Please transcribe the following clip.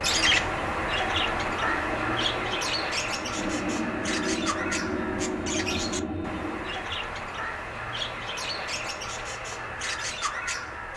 (no speech)